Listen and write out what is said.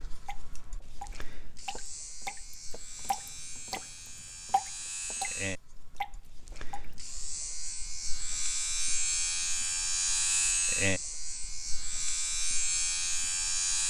(no speech)